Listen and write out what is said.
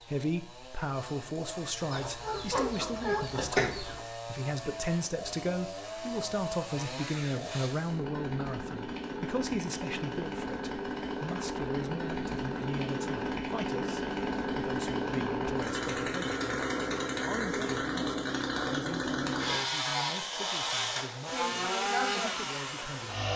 Heavy, powerful, forceful strides distinguish the walk of this tour. If he has but 10 steps to go, he will start off as if beginning an around-the-world marathon. Because he is especially built for it, Muscular is more active than any other type. Fighters, and those who really enjoy a sport of bravery, are impressed with Muscular, his in-kind abilities on the most trivial things, but as much as it was dependent on.